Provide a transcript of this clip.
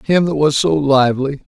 him that was so lively,